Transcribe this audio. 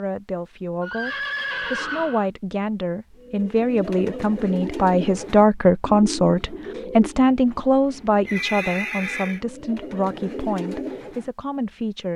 del Fuoco, the snow-white gander, invariably accompanied by his darker consort, and standing close by each other on some distant rocky point, is a common feature